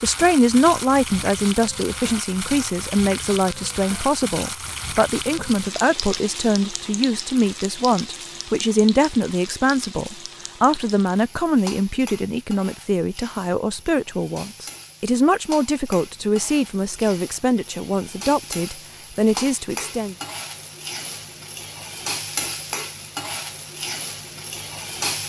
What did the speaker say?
The strain is not lightened as industrial efficiency increases and makes a lighter strain possible, but the increment of output is turned to use to meet this want, which is indefinitely expansible, after the manner commonly imputed in economic theory to higher or spiritual wants. It is much more difficult to recede from a scale of expenditure once adopted than it is to extend.